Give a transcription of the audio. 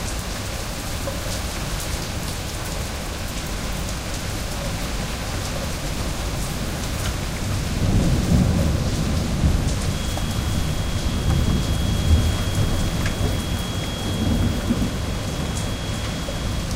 (no speech)